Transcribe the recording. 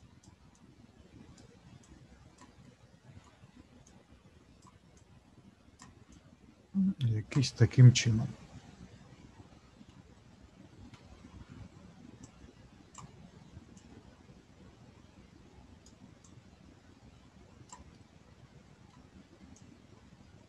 Якийсь таким чином.